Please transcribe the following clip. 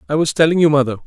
I was telling you, mother.